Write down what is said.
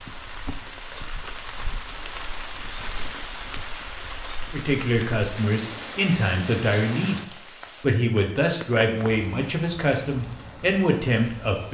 particular customers in times of dire need, but he would thus drive away much of his custom and would tempt a